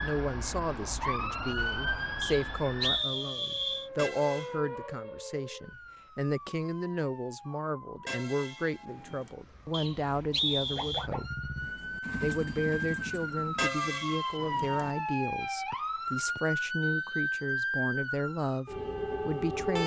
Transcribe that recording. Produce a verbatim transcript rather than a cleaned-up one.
No one saw this strange being, save Conla alone, though all heard the conversation. And the king and the nobles marveled and were greatly troubled. One doubted, the other would hope. They would bear their children to be the vehicle of their ideals. These fresh new creatures, born of their love, would be trained